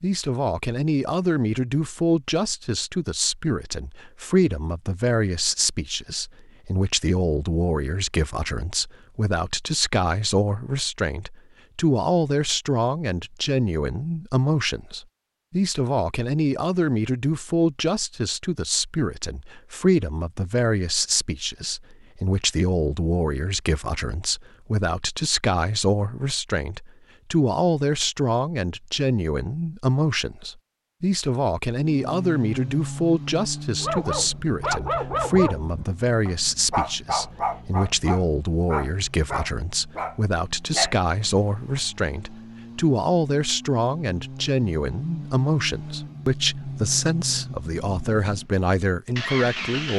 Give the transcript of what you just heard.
Least of all can any other meter do full justice to the spirit and freedom of the various speeches, in which the old warriors give utterance, without disguise or restraint, to all their strong and genuine emotions. Least of all can any other meter do full justice to the spirit and freedom of the various speeches, in which the old warriors give utterance, without disguise or restraint, to all their strong and genuine emotions. Least of all can any other meter do full justice to the spirit and freedom of the various speeches, in which the old warriors give utterance, without disguise or restraint, to all their strong and genuine emotions, which the sense of the author has been either incorrectly